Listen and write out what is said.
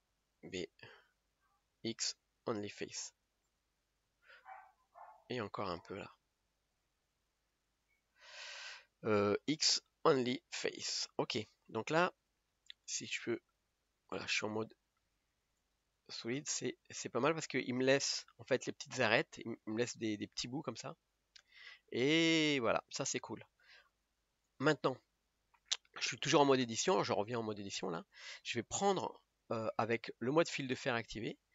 BX OnlyFace. Et encore un peu là. X OnlyFace. Ok, donc là, si je peux, voilà, je suis en mode solide, c'est pas mal parce qu'il me laisse en fait les petites arêtes, il me laisse des petits bouts comme ça. Et voilà, ça c'est cool. Maintenant, je suis toujours en mode édition, je reviens en mode édition là. Je vais prendre avec le mode fil de fer activé,